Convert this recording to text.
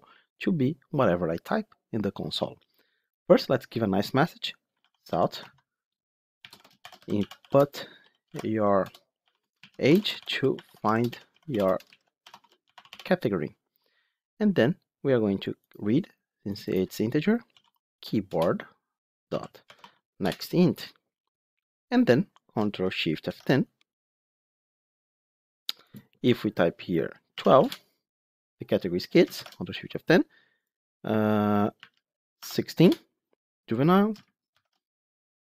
to be whatever I type in the console. First, let's give a nice message. Salt, input your age to find your category. And then we are going to read, since it's integer, keyboard.nextInt. And then Ctrl-Shift-F10. If we type here 12, the category is kids, Ctrl-Shift-F10. 16, juvenile.